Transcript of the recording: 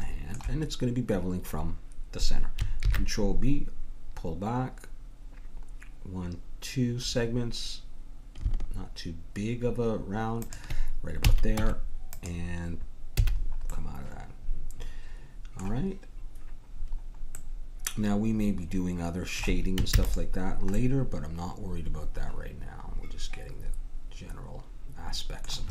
and it's going to be beveling from the center. Control B, pull back, 1, 2 segments, not too big of a round, right about there, and come out of that. All right. Now we may be doing other shading and stuff like that later, but I'm not worried about that right now. We're just getting the general aspects of